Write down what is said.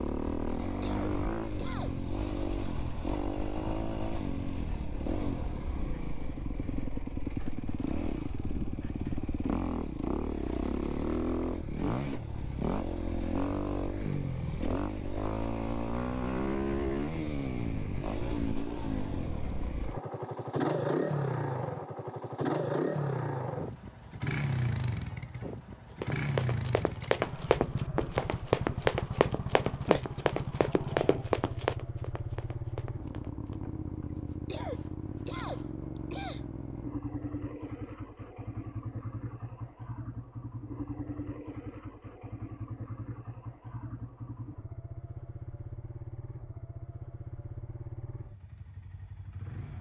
(no speech)